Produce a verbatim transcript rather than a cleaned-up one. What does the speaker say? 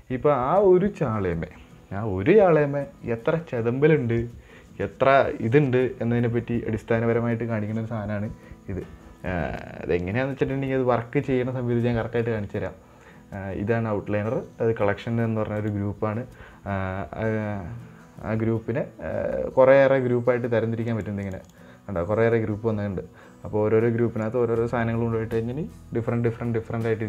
ഇപ്പോൾ ആ ഒരു ചാളയമ്മ ആ ഒരു ചാളയമ്മ എത്ര ചെതമ്പലുണ്ട്, എത്ര ഇതുണ്ട് എന്നതിനെപ്പറ്റി അടിസ്ഥാനപരമായിട്ട് കാണിക്കുന്ന ഒരു സാധനമാണ് ഇത്. അതെങ്ങനെയാണെന്ന് വെച്ചിട്ടുണ്ടെങ്കിൽ അത് വർക്ക് ചെയ്യുന്ന സമയത്ത് ഞാൻ കറക്റ്റായിട്ട് കാണിച്ചു തരാം. ഇതാണ് ഔട്ട്ലൈനർ. അത് കളക്ഷൻ എന്ന് പറഞ്ഞൊരു ഗ്രൂപ്പാണ്. ആ ഗ്രൂപ്പിനെ കുറേയേറെ ഗ്രൂപ്പായിട്ട് തരംതിരിക്കാൻ പറ്റുന്നത് ഇങ്ങനെ കണ്ടോ, കുറേയേറെ ഗ്രൂപ്പ് വന്നിട്ടുണ്ട്. അപ്പോൾ ഓരോരോ ഗ്രൂപ്പിനകത്ത് ഓരോരോ സാധനങ്ങൾ കൊണ്ടുപോയിട്ട് കഴിഞ്ഞാൽ ഡിഫറെൻറ്റ് ഡിഫറെൻറ്റ് ഡിഫറെൻ്റ് ആയിട്ട്